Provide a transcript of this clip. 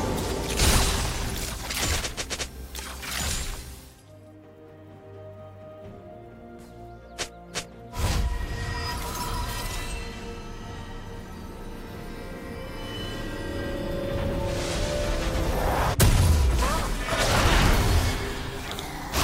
(no speech)